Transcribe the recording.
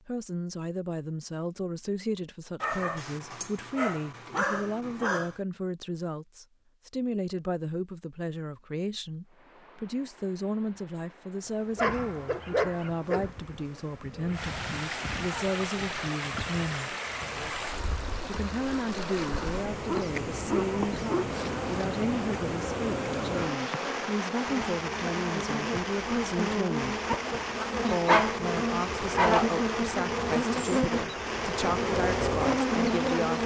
Persons, either by themselves or associated for such purposes, would freely, and for the love of the work and for its results, stimulated by the hope of the pleasure of creation, produce those ornaments of life for the service of all, which they are now bribed to produce or pretend to produce for the service of a few rich men. To compel a man to do, day after day, the same task, without any hope of escape or change, means nothing short of turning himself into a prison torment. Or, when an ox was laid out for sacrifice to Jupiter, to chop the dark spots and give the offering